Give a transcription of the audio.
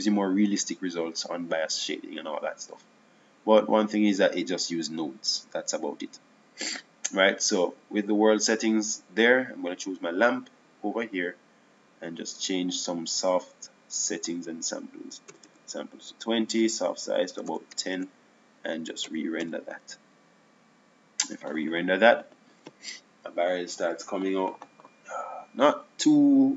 you more realistic results, unbiased shading and all that stuff. But one thing is that it just uses nodes. That's about it. Right, so with the world settings there, I'm going to choose my lamp over here and just change some soft settings and samples to 20, soft size to about 10, and just re-render that. If I re-render that, a barrel starts coming out not too